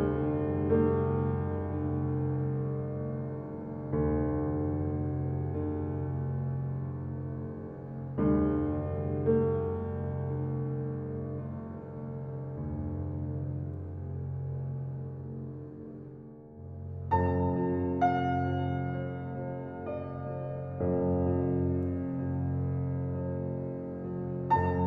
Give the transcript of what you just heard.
(no speech)